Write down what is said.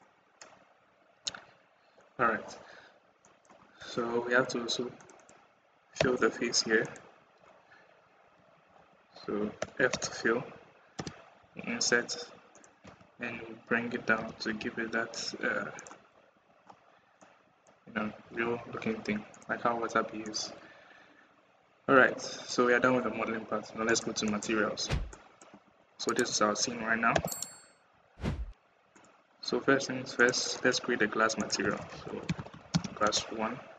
Alright, so we have to also fill the face here. So F to fill, insert, and bring it down to give it that real looking thing, like how water behaves. Alright, so we are done with the modeling part. Now let's go to materials. So this is our scene right now. So first things first, let's create a glass material. So glass 1,